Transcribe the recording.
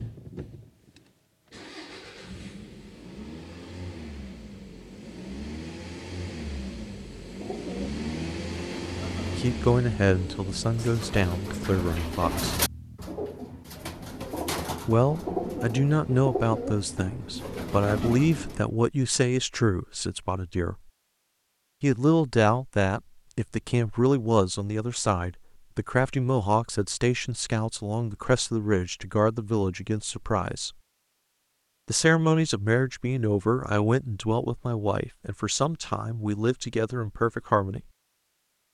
Keep going ahead until the sun goes down to clear running clocks. Well, I do not know about those things, but I believe that what you say is true, said Spotted Deer. He had little doubt that, if the camp really was on the other side, the crafty Mohawks had stationed scouts along the crest of the ridge to guard the village against surprise. The ceremonies of marriage being over, I went and dwelt with my wife, and for some time we lived together in perfect harmony.